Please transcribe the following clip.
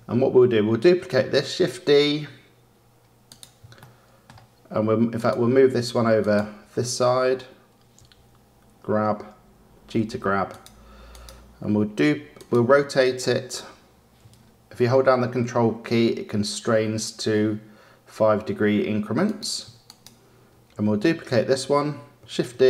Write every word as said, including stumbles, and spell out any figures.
And what we'll do, we'll duplicate this, Shift D, and we'll, in fact we'll move this one over this side, grab, G to grab, and we'll do, we'll rotate it. If you hold down the control key, it constrains to five degree increments. And we'll duplicate this one, Shift D,